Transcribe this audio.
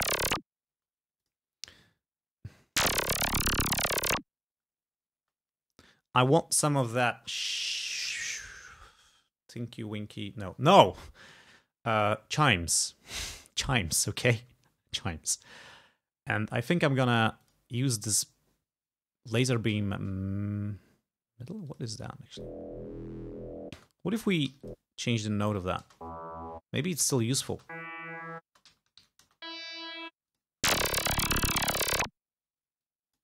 I want some of that Tinky Winky. No. Chimes. Chimes, okay? Chimes. And I think I'm gonna use this laser beam middle. What is that actually? What if we change the note of that? Maybe it's still useful.